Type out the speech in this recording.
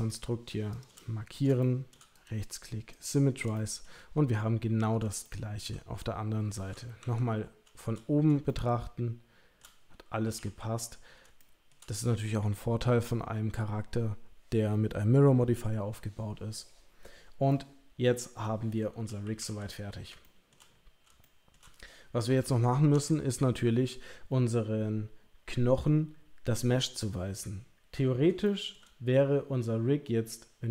Konstrukt hier markieren, Rechtsklick, Symmetrize und wir haben genau das gleiche auf der anderen Seite. Nochmal von oben betrachten, hat alles gepasst. Das ist natürlich auch ein Vorteil von einem Charakter, der mit einem Mirror Modifier aufgebaut ist. Und jetzt haben wir unser Rig soweit fertig. Was wir jetzt noch machen müssen, ist natürlich unseren Knochen das Mesh zuweisen. Theoretisch wäre unser Rig jetzt, wenn